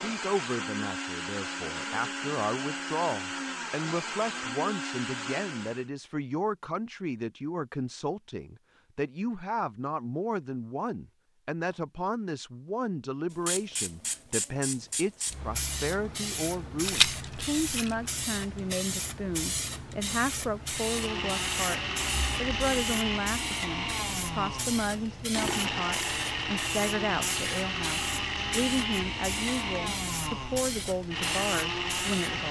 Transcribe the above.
Think over the matter, therefore, after our withdrawal, and reflect once and again that it is for your country that you are consulting, that you have not more than one, and that upon this one deliberation depends its prosperity or ruin. King's remarks turned remained a spoon. It half broke poor little Bluff's heart, but her brothers only laughed at him, tossed the mug into the melting pot, and staggered out to the alehouse, leaving him, as usual, to pour the gold into bars when it was all